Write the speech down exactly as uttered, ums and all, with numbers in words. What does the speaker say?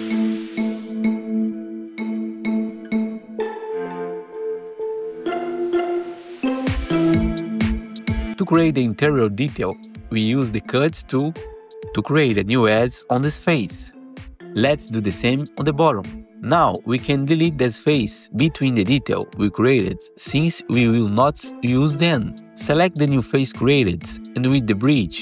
To create the interior detail, we use the Cuts tool to create a new edge on this face. Let's do the same on the bottom. Now we can delete this face between the detail we created, since we will not use them. Select the new face created, and with the bridge,